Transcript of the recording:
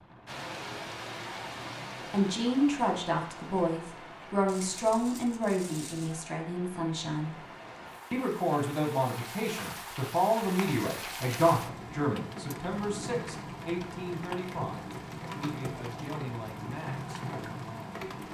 And Jean trudged after the boys, growing strong and rosy in the Australian sunshine. He records without modification the fall of a meteorite at Gotha, Germany, September 6, 1835. Leaving a feeling like Max.